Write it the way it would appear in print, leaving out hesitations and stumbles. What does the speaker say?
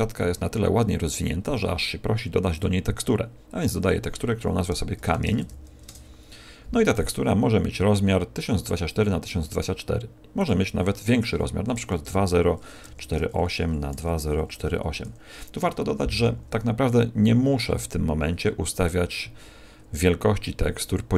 Zagadka jest na tyle ładnie rozwinięta, że aż się prosi dodać do niej teksturę. A więc dodaję teksturę, którą nazwę sobie kamień. No i ta tekstura może mieć rozmiar 1024 na 1024. Może mieć nawet większy rozmiar, na przykład 2048 na 2048. Tu warto dodać, że tak naprawdę nie muszę w tym momencie ustawiać wielkości tekstur